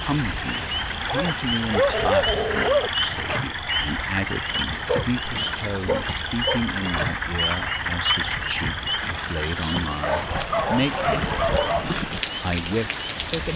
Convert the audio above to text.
punctually and tired, and added the deepest tones, speaking in my ear as his cheek laid on mine. "Naked." I whiffed